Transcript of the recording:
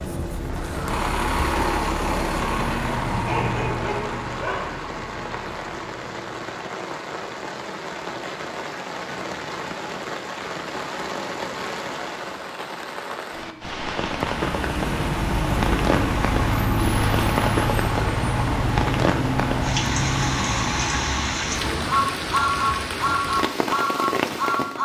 (no speech)